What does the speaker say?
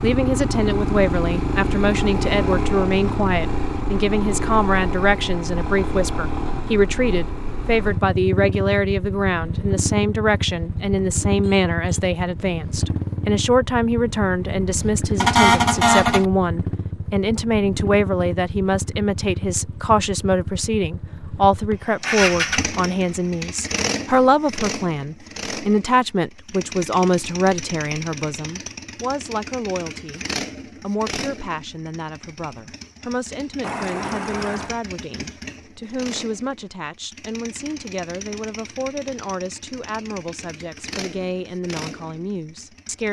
leaving his attendant with Waverly, after motioning to Edward to remain quiet, and giving his comrade directions in a brief whisper. He retreated, favored by the irregularity of the ground, in the same direction and in the same manner as they had advanced. In a short time he returned, and dismissed his attendants excepting one, and intimating to Waverly that he must imitate his cautious mode of proceeding, all three crept forward on hands and knees. Her love of her clan, an attachment which was almost hereditary in her bosom, was, like her loyalty, a more pure passion than that of her brother. Her most intimate friend had been Rose Bradwardine, to whom she was much attached, and when seen together they would have afforded an artist two admirable subjects for the gay and the melancholy muse.